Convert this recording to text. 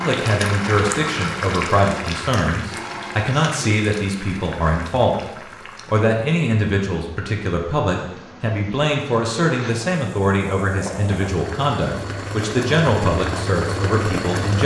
public have any jurisdiction over private concerns, I cannot see that these people are in fault, or that any individual's particular public can be blamed for asserting the same authority over his individual conduct, which the general public asserts over people in general.